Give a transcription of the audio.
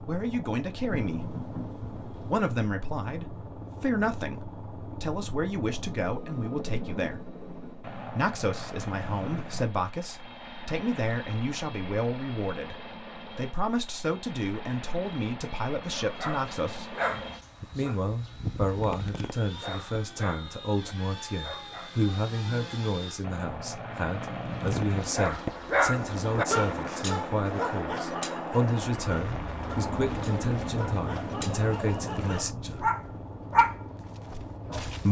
"Where are you going to carry me?" One of them replied, "Fear nothing. Tell us where you wish to go, and we will take you there." "Naxos is my home," said Bacchus. "Take me there, and you shall be well rewarded." They promised so to do, and told me to pilot the ship to Naxos. Meanwhile, Barrois had returned for the first time to old Noirtier, who, having heard the noise in the house, had, as we have said, sent his old servant to inquire the cause. On his return, his quick, intelligent eye interrogated the messenger.